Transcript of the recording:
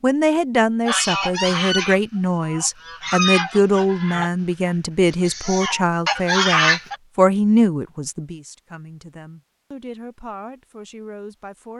When they had done their supper, they heard a great noise, and the good old man began to bid his poor child farewell, for he knew it was the beast coming to them. Who did her part, for she rose by 4